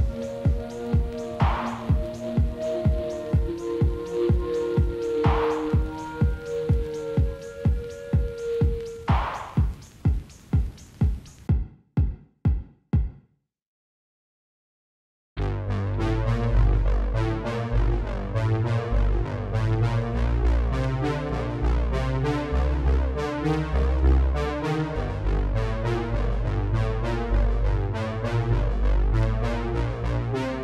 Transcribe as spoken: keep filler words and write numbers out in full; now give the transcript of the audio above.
(no speech)